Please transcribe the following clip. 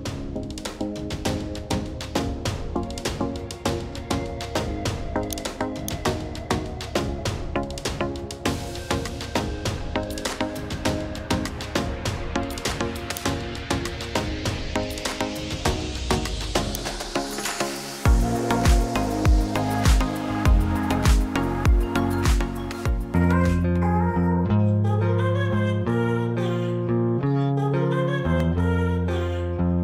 (no speech)